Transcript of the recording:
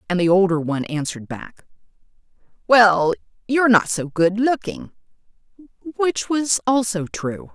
And the older one answered back, "Well, you're not so good-looking," which was also true.